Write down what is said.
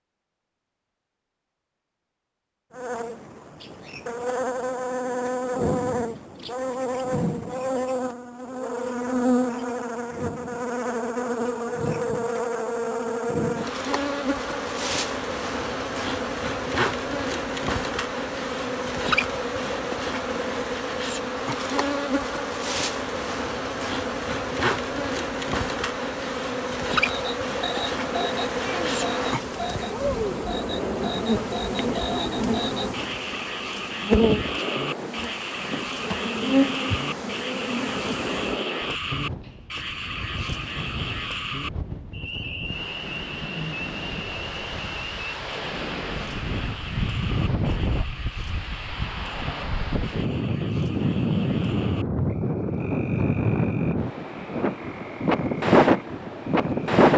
(no speech)